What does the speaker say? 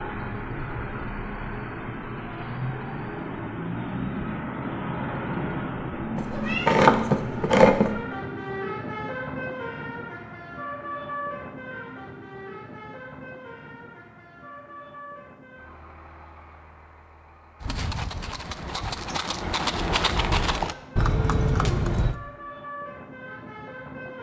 (no speech)